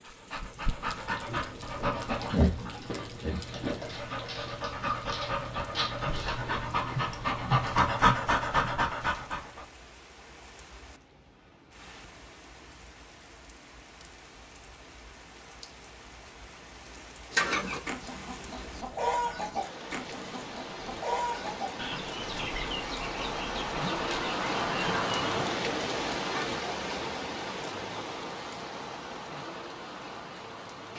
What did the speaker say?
(no speech)